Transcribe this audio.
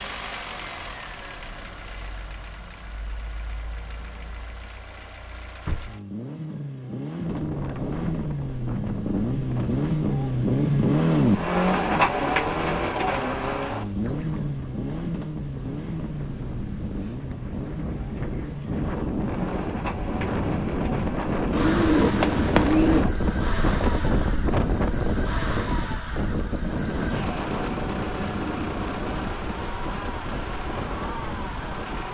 (no speech)